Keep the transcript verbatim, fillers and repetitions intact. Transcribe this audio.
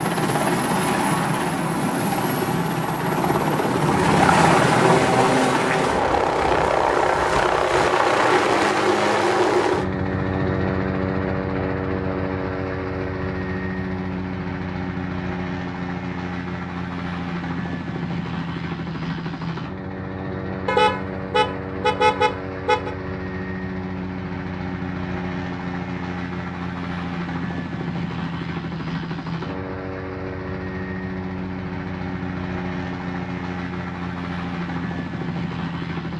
(no speech)